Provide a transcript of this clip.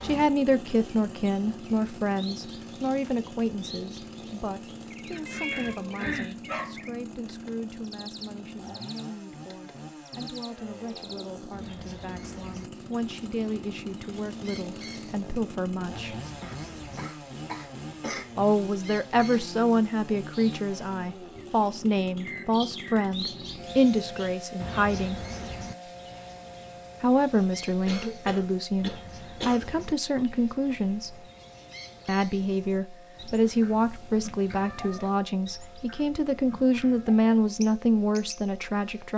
She had neither kith nor kin, nor friends, nor even acquaintances, but, being something of a miser, scraped and screwed to amass money she had no need for, and dwelt in a wretched little apartment in a back slum, whence she daily issued to work little and pilfer much. Oh, was there ever so unhappy a creature as I, false name, false friend, in disgrace, in hiding! However, Mr. Link," added Lucian, "I have come to certain conclusions. Bad behaviour." But as he walked briskly back to his lodgings, he came to the conclusion that the man was nothing worse than a tragic drunk.